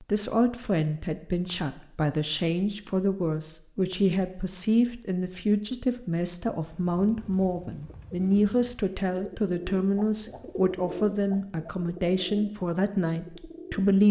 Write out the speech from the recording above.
This old friend had been shocked by the change for the worse which he had perceived in the fugitive master of Mount Morven. The nearest hotel to the terminus would offer them accommodation for that night. To believe